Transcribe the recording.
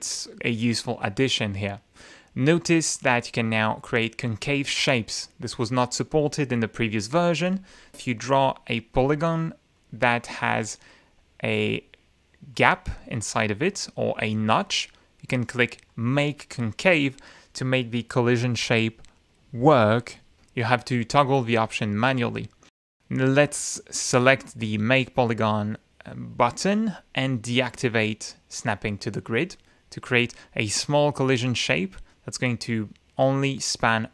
It's a useful addition here. Notice that you can now create concave shapes. This was not supported in the previous version. If you draw a polygon that has a gap inside of it or a notch, you can click Make Concave to make the collision shape work. You have to toggle the option manually. Let's select the Make Polygon button and deactivate snapping to the grid to create a small collision shape that's going to only span